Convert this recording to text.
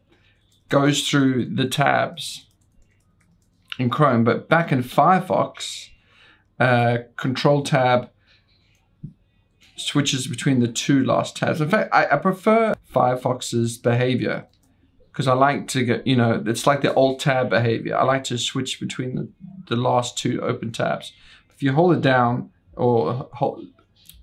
goes through the tabs in Chrome, but back in Firefox, Control Tab switches between the two last tabs. In fact, I prefer Firefox's behavior because I like to get, you know, it's like the Alt Tab behavior. I like to switch between the last two open tabs. If you hold it down or